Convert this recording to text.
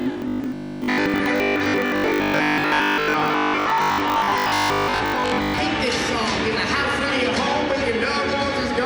(no speech)